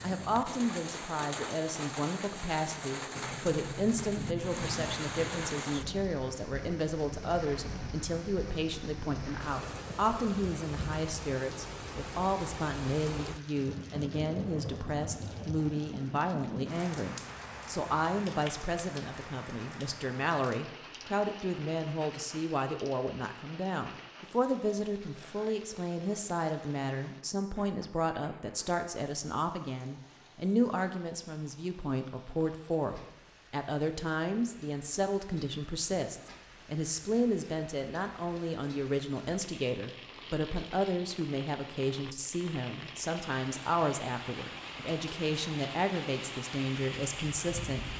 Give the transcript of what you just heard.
I have often been surprised at Edison's wonderful capacity for the instant visual perception of differences in materials that were invisible to others until he would patiently point them out. Often he is in the highest spirits, with all the spontaneity of youth, and again he is depressed, moody, and violently angry. So I and the vice president of the company, Mr. Mallory, crowded through the manhole to see why the ore would not come down. Before the visitor can fully explain his side of the matter, some point is brought up that starts Edison off again, and new arguments from his viewpoint are poured forth. At other times, the unsettled condition persists, and his spleen is vented not only on the original instigator, but upon others who may have occasion to see him, sometimes hours afterward. Education that aggravates this danger is consistent